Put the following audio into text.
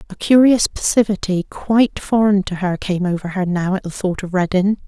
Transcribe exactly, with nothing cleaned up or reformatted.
A curious passivity quite foreign to her came over her now at the thought of Reddin.